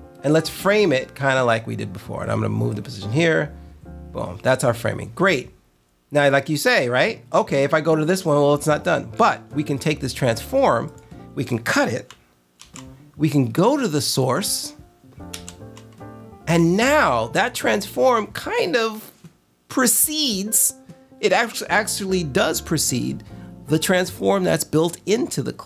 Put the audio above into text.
And let's frame it kind of like we did before. And I'm gonna move the position here. Boom, that's our framing. Great. Now, like you say, right? Okay, if I go to this one, well, it's not done. But we can take this transform, we can cut it, we can go to the source, and now that transform kind of precedes, it actually does precede the transform that's built into the